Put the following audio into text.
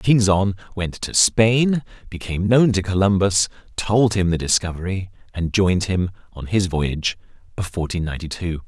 Pinzon went to Spain, became known to Columbus, told him the discovery, and joined him on his voyage of 1492.